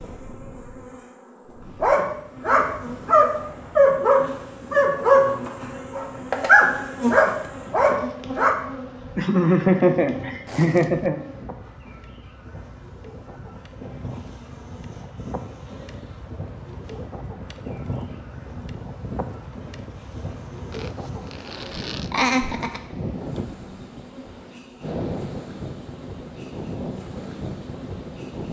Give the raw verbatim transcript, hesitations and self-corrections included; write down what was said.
(no speech)